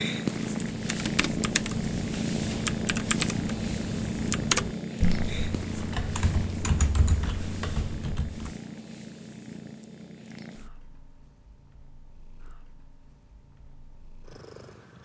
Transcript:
(no speech)